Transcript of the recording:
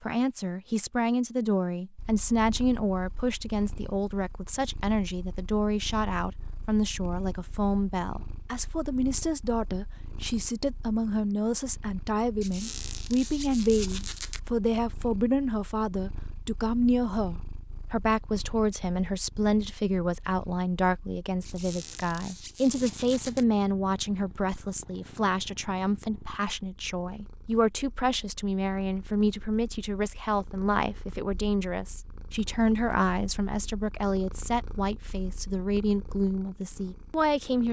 For answer he sprang into the dory, and snatching an oar pushed against the old wreck with such energy that the dory shot out from the shore like a foam bell. As for the minister's daughter, she sitteth among her nurses and tirewomen, weeping and wailing, for they have forbidden her father to come near her. Her back was towards him, and her splendid figure was outlined darkly against the vivid sky. Into the face of the man watching her breathlessly flashed a triumphant, passionate joy. "You are too precious to me, Marian, for me to permit you to risk health and life if it were dangerous." She turned her eyes from Esterbrook Elliott's set white face to the radiant gloom of the sea. "Why I came here